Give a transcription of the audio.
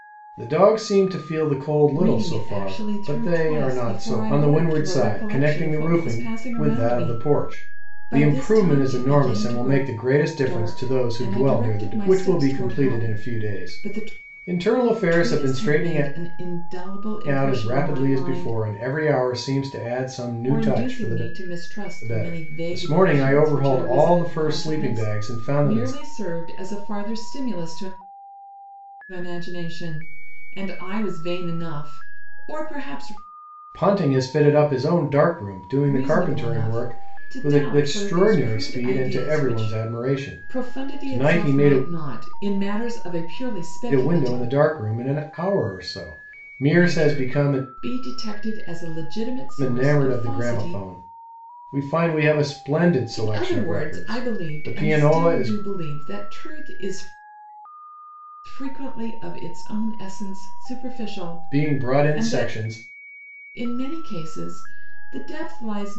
The dogs seem to feel the cold little so far, but they are not so. On the windward side, connecting the roofing with that of the porch. The improvement is enormous and will make the greatest difference to those who dwell near the door, which will be completed in a few days. Internal affairs have been straightening out as rapidly as before, and every hour seems to add some new touch for the better. This morning I overhauled all the first sleeping bags and found them merely served as a farther stimulus to imagination, and I was vain enough, or perhaps Ponting has fitted up his own darkroom, doing the carpentering work with extraordinary speed and to everyone's admiration. Tonight he made a window in the darkroom in an hour or so. Mears has become detected as a legitimate enamored of the gramophone. We find we have a splendid selection of records. I believe the pianola is that truth is frequently of its own essence superficial, being brought in sections. In many cases, the depth lies